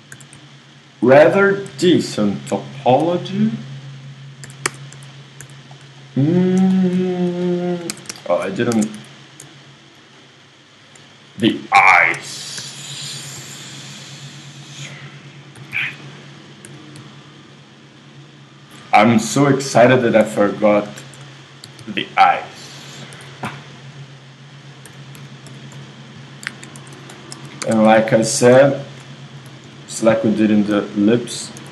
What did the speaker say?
Rather decent topology. Oh, I didn't. The ice. I'm so excited that I forgot the ice. And like I said, it's like we did in the lips.